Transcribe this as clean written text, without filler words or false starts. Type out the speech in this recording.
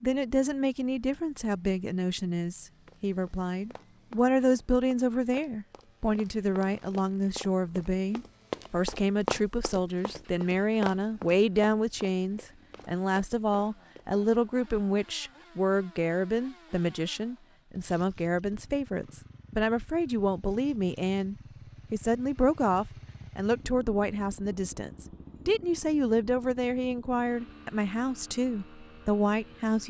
"Then it doesn't make any difference how big an ocean is," he replied. "What are those buildings over there?" pointing to the right along the shore of the bay. First came a troop of soldiers, then Marianna, weighed down with chains, and last of all a little group in which were Garabin, the magician, and some of Garabin's favourites. "But I'm afraid you won't believe me, and—" He suddenly broke off and looked toward the white house in the distance. "Didn't you say you lived over there?" he inquired. "At my house, too." "The white house